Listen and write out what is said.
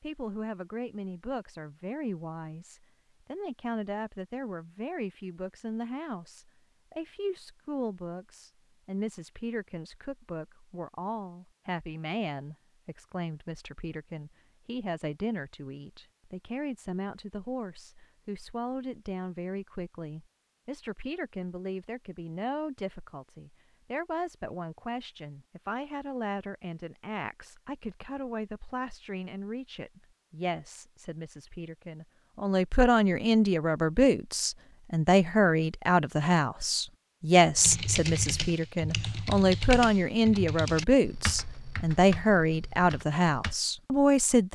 People who have a great many books are very wise. Then they counted up that there were very few books in the house. A few school books, and Mrs. Peterkin's cookbook were all. "Happy man!" exclaimed Mr. Peterkin. "He has a dinner to eat." They carried some out to the horse, who swallowed it down very quickly. Mr. Peterkin believed there could be no difficulty. There was but one question. If I had a ladder and an axe, I could cut away the plastering and reach it. "Yes," said Mrs. Peterkin, "only put on your India rubber boots." And they hurried out of the house. "Yes," said Mrs. Peterkin, "only put on your India rubber boots." And they hurried out of the house. The boy said